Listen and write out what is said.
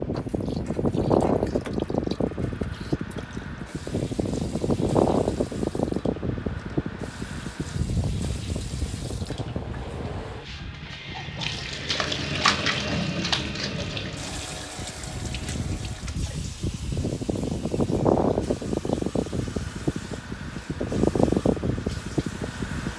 (no speech)